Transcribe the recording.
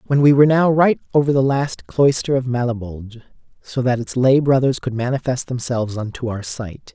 When we were now right over the last cloister of Malebolge, so that its lay brothers could manifest themselves unto our sight,